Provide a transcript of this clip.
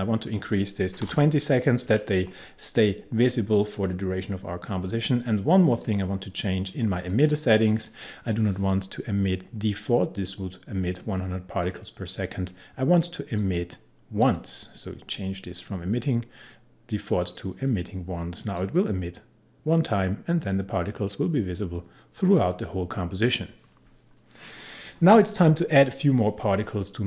I want to increase this to 20 seconds, that they stay visible for the duration of our composition. And one more thing I want to change in my emitter settings. I do not want to emit default. This would emit 100 particles per second. I want to emit once. So change this from emitting default to emitting once. Now it will emit one time, and then the particles will be visible throughout the whole composition. Now it's time to add a few more particles to